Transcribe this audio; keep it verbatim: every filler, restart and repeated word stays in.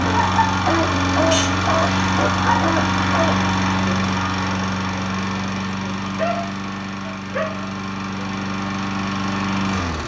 (no speech)